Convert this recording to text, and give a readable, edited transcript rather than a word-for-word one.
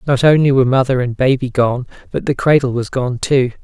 Not only were mother and baby gone, but the cradle was gone too.